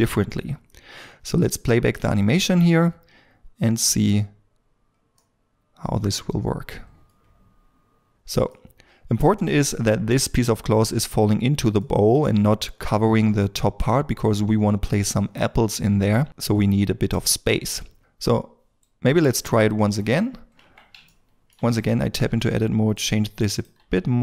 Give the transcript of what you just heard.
differently. So let's play back the animation here and see how this will work. So important is that this piece of cloth is falling into the bowl and not covering the top part, because we want to place some apples in there, so we need a bit of space. So maybe let's try it once again. Once again, I tap into edit mode, change this a bit more.